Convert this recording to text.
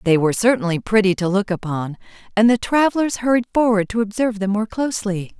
They were certainly pretty to look upon, and the travelers hurried forward to observe them more closely.